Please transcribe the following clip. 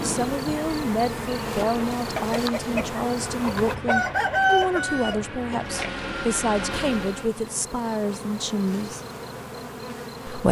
Somerville, Medford, Belmont, Arlington, Charleston, Brooklyn, and one or two others perhaps, besides Cambridge with its spires and chimneys.